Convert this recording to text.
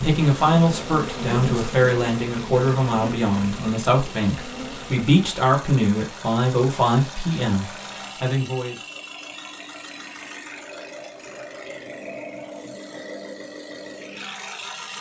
Taking a final spurt down to a ferry landing a quarter of a mile beyond, on the south bank, we beached our canoe at 5:05 p.m., having voyaged...